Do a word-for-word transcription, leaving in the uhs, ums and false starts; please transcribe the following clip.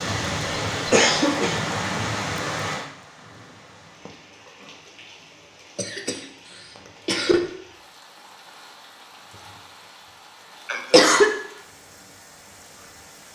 (no speech)